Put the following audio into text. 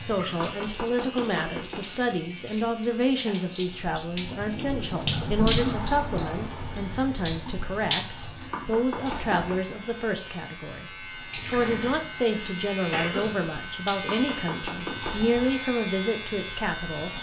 social, and political matters, the studies and observations of these travelers are essential in order to supplement, and sometimes to correct, those of travelers of the first category. For it is not safe to generalize overmuch about any country merely from a visit to its capital